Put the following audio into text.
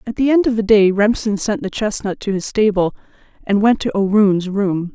At the end of the day, Remsen sent the chestnut to his stable and went to Orun's room.